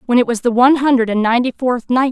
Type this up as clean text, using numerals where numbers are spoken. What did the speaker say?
when it was the 194th night.